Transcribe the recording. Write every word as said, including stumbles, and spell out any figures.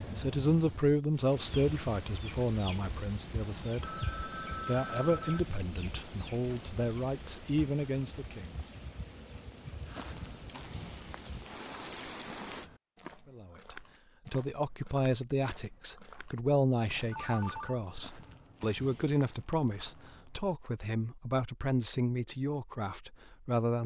Citizens have proved themselves sturdy fighters before now, my prince, the other said. They are ever independent and hold to their rights even against the king. Below it, until the occupiers of the attics could well nigh shake hands across. You were good enough to promise, talk with him about apprenticing me to your craft rather than